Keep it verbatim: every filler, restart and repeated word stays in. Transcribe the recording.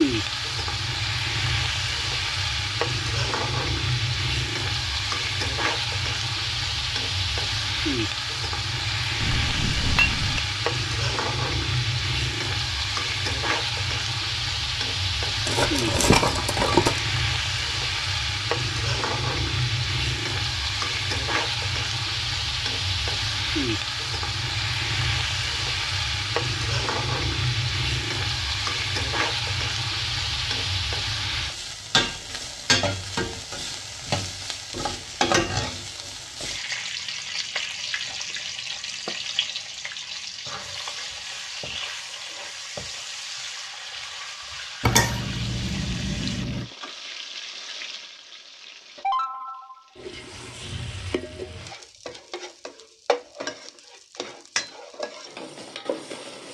(no speech)